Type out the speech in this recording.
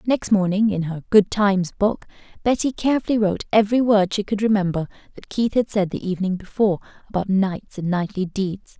Next morning, in her Good Times book, Betty carefully wrote every word she could remember that Keith had said the evening before about knights and knightly deeds.